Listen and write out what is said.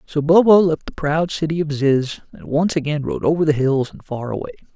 So Bobo left the proud city of Ziz and once again rode over the hills and far away.